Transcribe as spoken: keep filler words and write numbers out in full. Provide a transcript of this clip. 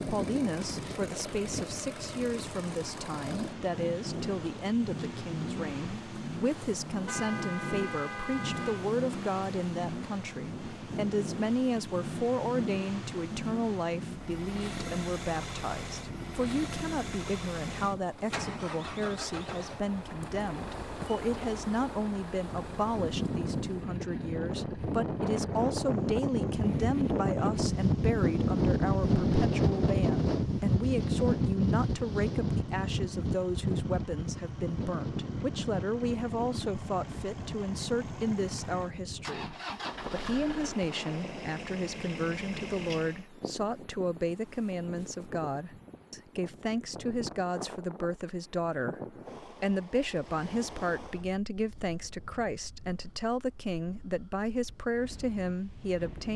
Paulinus, for the space of six years from this time, that is, till the end of the king's reign, with his consent and favor preached the word of God in that country, and as many as were foreordained to eternal life believed and were baptized. For you cannot be ignorant how that execrable heresy has been condemned, for it has not only been abolished these two hundred years, but it is also daily condemned by us and buried under our perpetual ban, and we exhort you not to rake up the ashes of those whose weapons have been burnt, which letter we have also thought fit to insert in this our history. But he and his nation, after his conversion to the Lord, sought to obey the commandments of God, gave thanks to his gods for the birth of his daughter. And the bishop on his part began to give thanks to Christ, and to tell the king that by his prayers to him he had obtained